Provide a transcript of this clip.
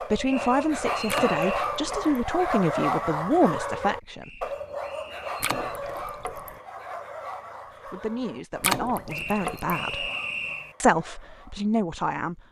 between 5 and 6 yesterday, just as we were talking of you with the warmest affection. With the news that my aunt was very bad. But you know what I am.